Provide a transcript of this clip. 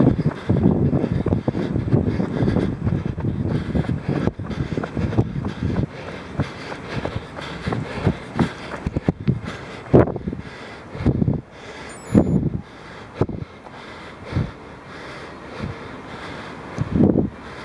(no speech)